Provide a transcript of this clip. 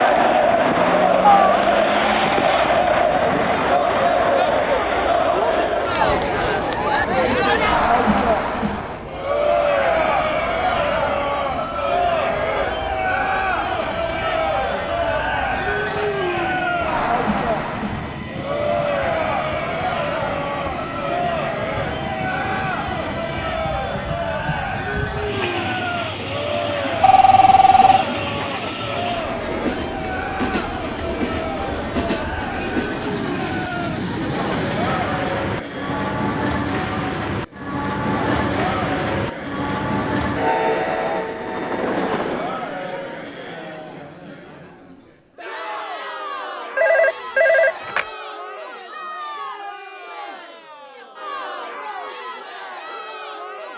(no speech)